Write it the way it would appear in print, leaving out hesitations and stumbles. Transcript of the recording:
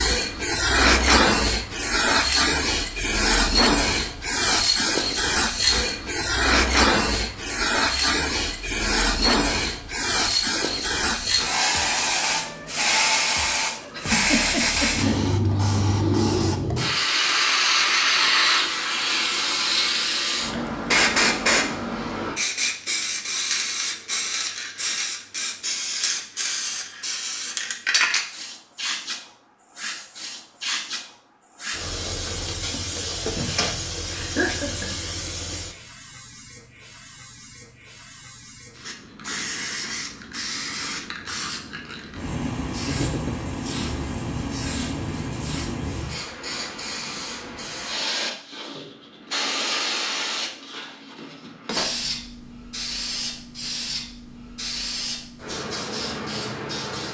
(no speech)